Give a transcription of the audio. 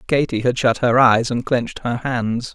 Katie had shut her eyes and clenched her hands.